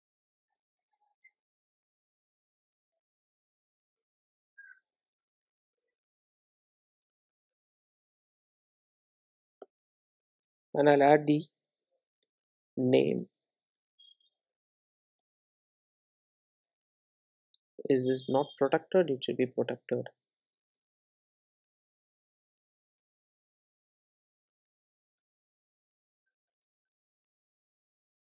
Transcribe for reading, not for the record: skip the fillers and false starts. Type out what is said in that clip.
and I'll add the name. Is this not protected? It should be protected.